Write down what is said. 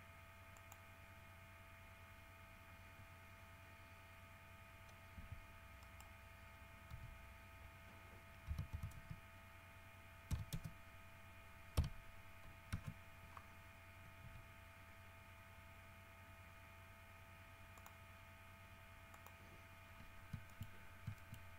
(no speech)